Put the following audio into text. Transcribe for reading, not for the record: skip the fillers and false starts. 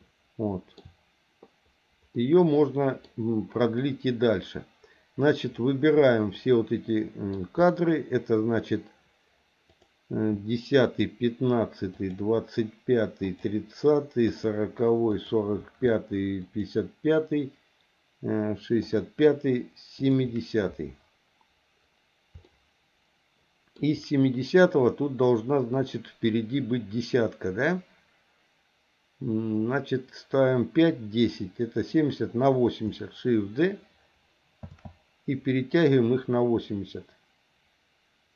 Вот. Ее можно продлить и дальше. Значит, выбираем все вот эти кадры. Это значит 10, 15, 25, 30, 40, 45, 55, 65, 70. Из 70 тут должна, значит, впереди быть десятка, да? Значит, ставим 5, 10. Это 70 на 80. Shift D. И перетягиваем их на 80.